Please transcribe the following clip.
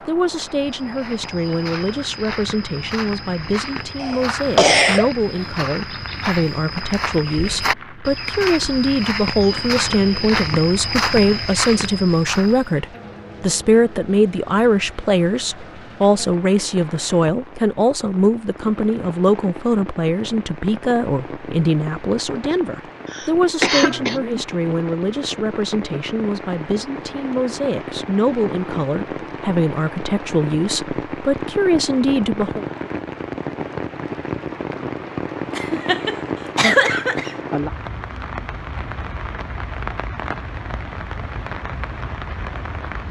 There was a stage in her history when religious representation was by Byzantine mosaic, noble in color, having an architectural use, but curious indeed to behold from the standpoint of those who crave a sensitive emotional record. The spirit that made the Irish players, also racy of the soil, can also move the company of local photo players in Topeka or Indianapolis or Denver. There was a stage in her history when religious representation was by Byzantine mosaics, noble in color, having an architectural use, but curious indeed to behold.